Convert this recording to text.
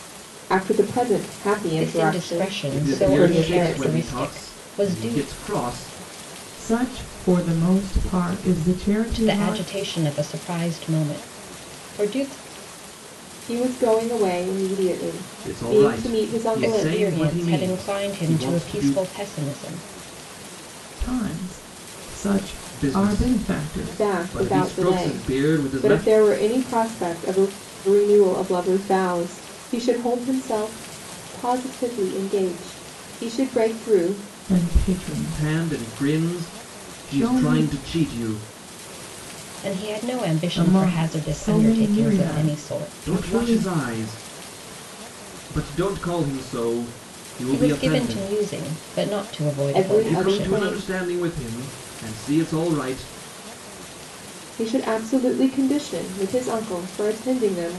After the present happy interaction, so uncharacteristic, was due such, for the most part, is the charity to the agitation of a surprised moment. For Duke, he was going away immediately, being to meet his uncle. Experience had inclined him to a peaceful pessimism. Times, such are benefactors. That without delay. But if there were any prospect of a renewal of lovers' vows, he should hold himself positively engaged. He should break through. And patron's hand and grins. He is trying to cheat you. And he had no ambition for hazardous undertakings of any sort. Don't watch his eyes. But don't call him so. He will be offended. He was given to musing, but not to avoidable action. You come to an understanding with him, and see it's all right. He should absolutely condition with his uncle for attending them